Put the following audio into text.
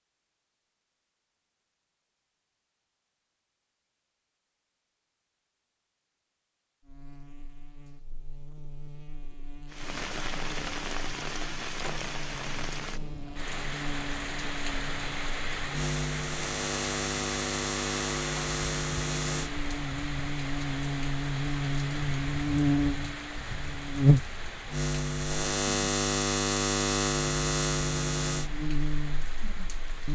Mm-mm.